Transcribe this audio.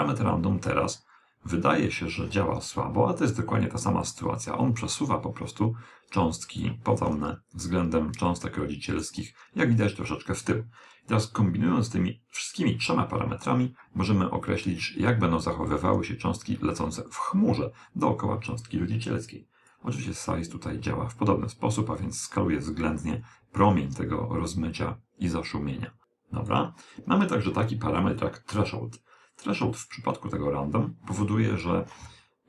Parametr random teraz wydaje się, że działa słabo, a to jest dokładnie ta sama sytuacja. On przesuwa po prostu cząstki potomne względem cząstek rodzicielskich, jak widać troszeczkę w tył. I teraz kombinując tymi wszystkimi 3 parametrami możemy określić, jak będą zachowywały się cząstki lecące w chmurze dookoła cząstki rodzicielskiej. Oczywiście size tutaj działa w podobny sposób, a więc skaluje względnie promień tego rozmycia i zaszumienia. Dobra. Mamy także taki parametr jak threshold. Threshold w przypadku tego random powoduje, że